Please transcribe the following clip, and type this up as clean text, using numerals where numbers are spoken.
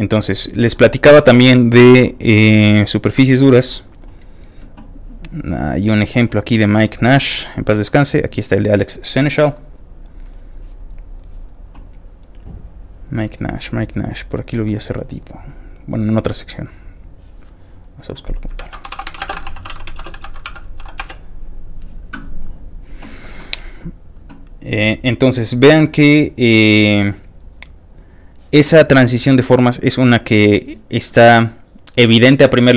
Entonces, les platicaba también de superficies duras. Hay un ejemplo aquí de Mike Nash, en paz descanse. Aquí está el de Alex Seneschal. Mike Nash, por aquí lo vi hace ratito. Bueno, en otra sección. Vamos a buscarlo como tal. Entonces, vean que esa transición de formas es una que está evidente a primera